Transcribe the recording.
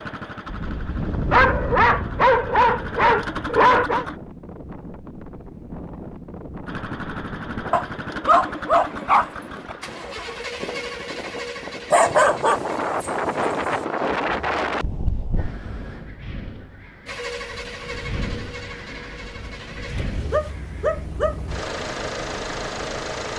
(no speech)